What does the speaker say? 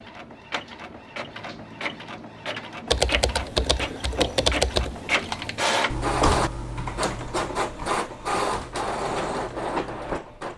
(no speech)